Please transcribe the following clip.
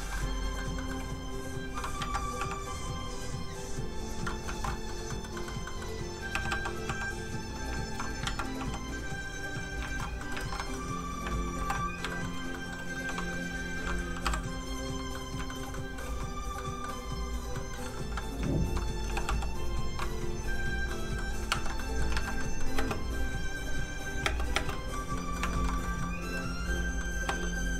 (no speech)